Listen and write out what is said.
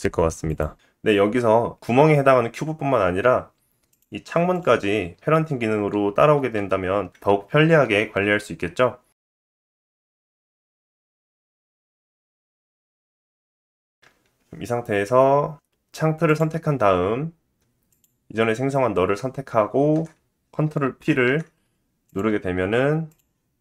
있을 것 같습니다. 네, 여기서 구멍에 해당하는 큐브뿐만 아니라 이 창문까지 페런팅 기능으로 따라오게 된다면 더욱 편리하게 관리할 수 있겠죠? 이 상태에서 창틀을 선택한 다음 이전에 생성한 널을 선택하고 컨트롤 P를 누르게 되면은